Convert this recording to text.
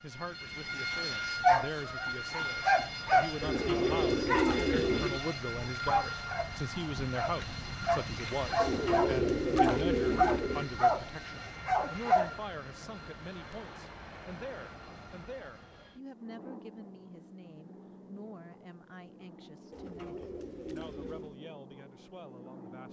His heart was with the assailants, and theirs with the assailants, but he would not speak aloud against Colonel Woodville and his daughter, since he was in their house, such as it was, and, in a measure, under their protection. The Northern fire has sunk at many points, and there, and there. You have never given me his name, nor am I anxious to know it. Now the rebel yell began to swell along the vast